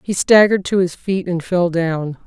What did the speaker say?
He staggered to his feet and fell down.